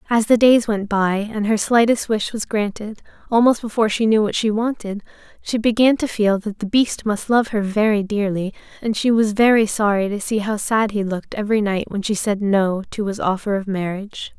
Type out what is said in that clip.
As the days went by and her slightest wish was granted, almost before she knew what she wanted, she began to feel that the beast must love her very dearly, and she was very sorry to see how sad he looked every night when she said no to his offer of marriage.